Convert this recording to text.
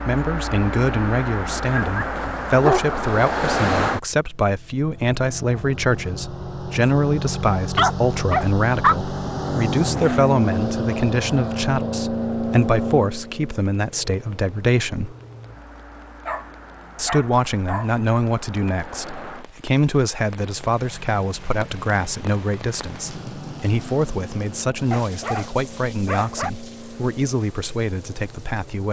Members in good and regular standing fellowship throughout Christendom except by a few anti-slavery churches, generally despised as ultra and radical, reduce their fellow men to the condition of chattels, and by force keep them in that state of degradation. He stood watching them, not knowing what to do next. It came into his head that his father's cow was put out to grass at no great distance, and he forthwith made such a noise that he quite frightened the oxen, who were easily persuaded to take the path he wished.